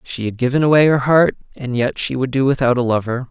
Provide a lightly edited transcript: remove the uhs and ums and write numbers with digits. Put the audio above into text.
She had given away her heart, and yet she would do without a lover.